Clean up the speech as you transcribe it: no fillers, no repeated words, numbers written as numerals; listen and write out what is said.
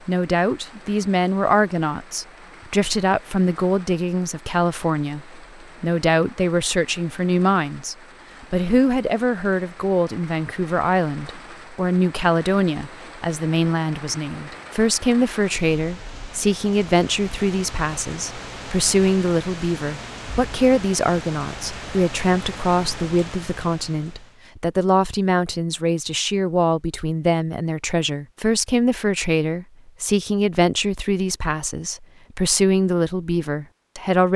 No doubt, these men were Argonauts, drifted up from the gold diggings of California. No doubt they were searching for new mines. But who had ever heard of gold in Vancouver Island, or New Caledonia, as the mainland was named? First came the fur trader, seeking adventure through these passes, pursuing the little beaver. What cared these Argonauts, who had tramped across the width of the continent, that the lofty mountains raised a sheer wall between them and their treasure? First came the fur trader, seeking adventure through these passes, pursuing the little beaver, had already